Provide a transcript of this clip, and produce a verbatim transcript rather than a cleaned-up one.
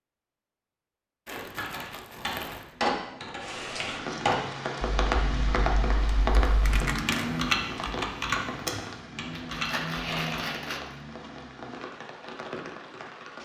(no speech)